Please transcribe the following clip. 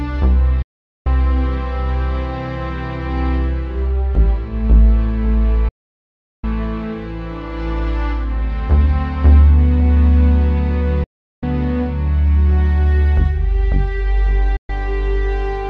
(no speech)